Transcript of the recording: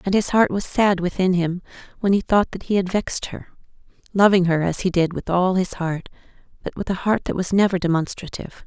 and his heart was sad within him when he thought that he had vexed her, loving her as he did with all his heart, but with a heart that was never demonstrative.